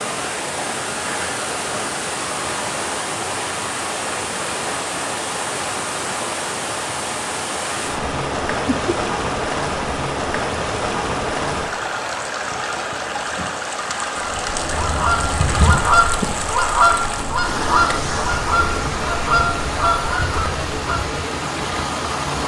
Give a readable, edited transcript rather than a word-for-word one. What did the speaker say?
(no speech)